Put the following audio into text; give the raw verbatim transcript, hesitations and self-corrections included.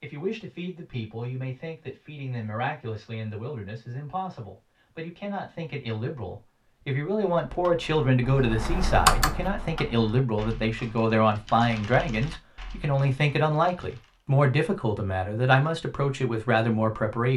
If you wish to feed the people, you may think that feeding them miraculously in the wilderness is impossible, but you cannot think it illiberal. If you really want poor children to go to the seaside, you cannot think it illiberal that they should go there on flying dragons. You can only think it unlikely. More difficult a matter that I must approach it with rather more preparation.